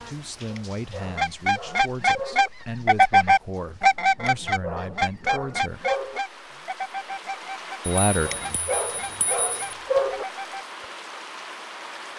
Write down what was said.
2 slim white hands reached towards us, and with one accord, Mercer and I bent towards her. Ladder.